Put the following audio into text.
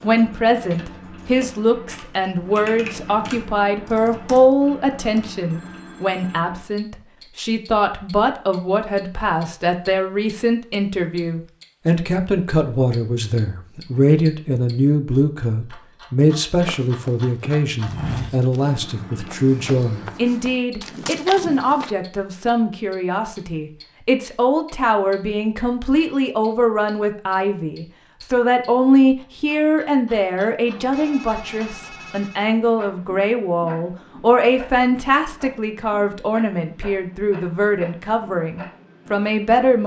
When present, his looks and words occupied her whole attention. When absent, she thought but of what had passed at their recent interview. And Captain Cuttwater was there, radiant in a new blue coat, made specially for the occasion, and elastic with true joy. Indeed, it was an object of some curiosity, its old tower being completely overrun with ivy, so that only here and there a jutting buttress, an angle of gray wall, or a fantastically carved ornament peered through the verdant covering. From a better